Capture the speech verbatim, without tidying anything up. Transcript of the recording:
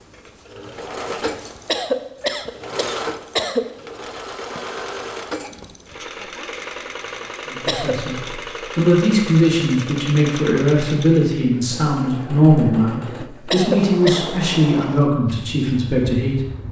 Under these conditions, which make for irascibility in Sam's normal man, this meeting was specially unwelcome to Chief Inspector Heat.